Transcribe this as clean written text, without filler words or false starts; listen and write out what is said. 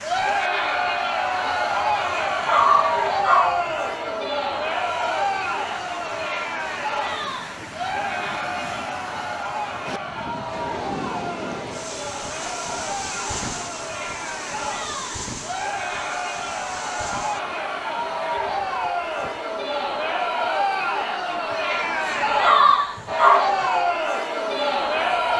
(no speech)